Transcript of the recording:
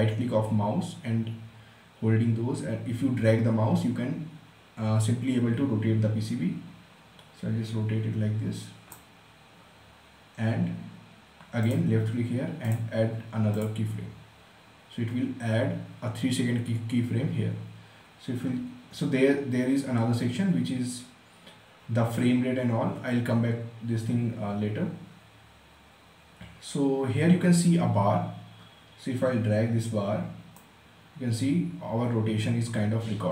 right click of mouse and holding those, and if you drag the mouse you can simply able to rotate the PCB. So I'll just rotate it like this, and again left click here and add another keyframe. So it will add a 3-second keyframe here. So there is another section which is the frame rate and all. I'll come back this thing later. So here you can see a bar. So if I drag this bar, you can see our rotation is kind of recorded.